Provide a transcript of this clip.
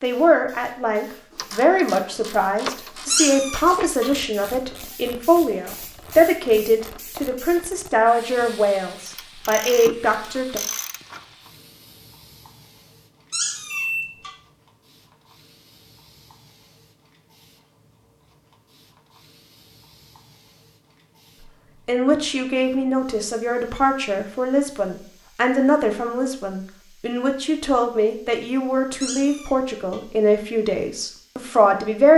They were, at length, very much surprised to see a pompous edition of it in folio, dedicated to the Princess Dowager of Wales, by a Dr. Duck. In which you gave me notice of your departure for Lisbon, and another from Lisbon, in which you told me that you were to leave Portugal in a few days. A fraud to be very